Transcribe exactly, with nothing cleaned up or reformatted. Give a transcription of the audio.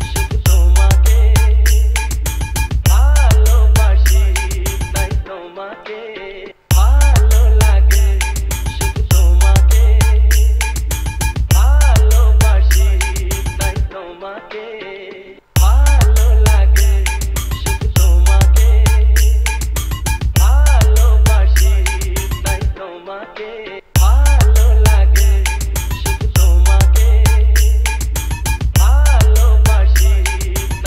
(no speech)